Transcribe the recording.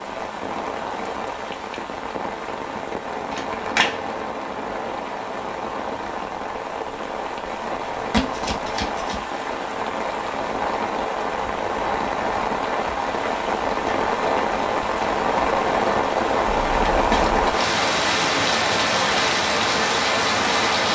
(no speech)